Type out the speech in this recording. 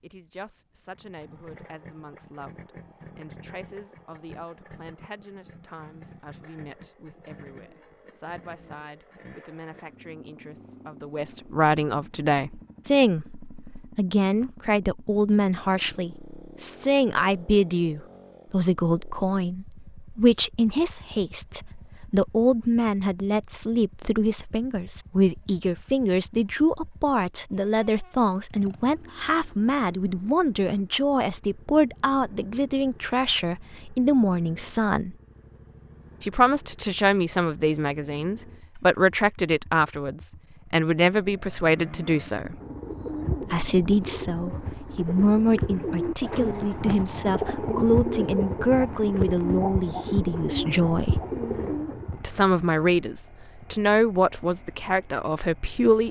It is just such a neighbourhood as the monks loved, and traces of the old Plantagenet times are to be met with everywhere, side by side with the manufacturing interests of the West Riding of today. "Sing!" again cried the old man harshly. "Sing, I bid you!" It was a gold coin, which in his haste the old man had let slip through his fingers. With eager fingers they drew apart the leather thongs and went half mad with wonder and joy as they poured out the glittering treasure in the morning sun. She promised to show me some of these magazines, but retracted it afterwards, and would never be persuaded to do so. As he did so, he murmured inarticulately to himself, gloating and gurgling with a lonely, hideous joy. To some of my readers, to know what was the character of her purely